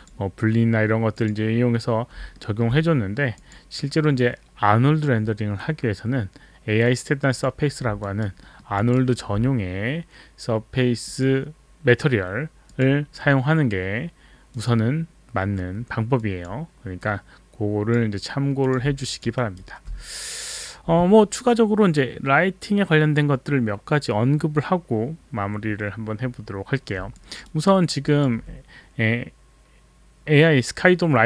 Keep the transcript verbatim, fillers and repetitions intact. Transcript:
뭐 블린이나 이런 것들 이제 이용해서 적용해 줬는데, 실제로 이제 아놀드 렌더링을 하기 위해서는 에이아이 스탠다드 서페이스라고 하는 아놀드 전용의 서페이스 매터리얼을 사용하는 게 우선은 맞는 방법이에요. 그러니까 그거를 이제 참고를 해 주시기 바랍니다. 어, 뭐 추가적으로 이제 라이팅에 관련된 것들을 몇 가지 언급을 하고 마무리를 한번 해보도록 할게요. 우선 지금 에, 에이아이 스카이돔